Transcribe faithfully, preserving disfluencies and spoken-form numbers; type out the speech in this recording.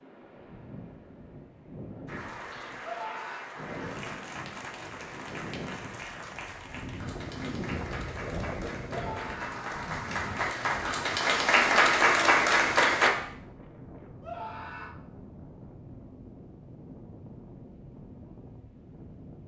(no speech)